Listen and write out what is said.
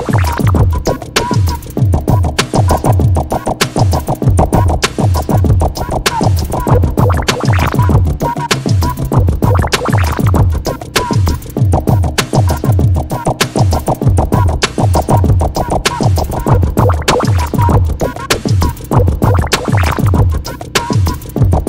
(no speech)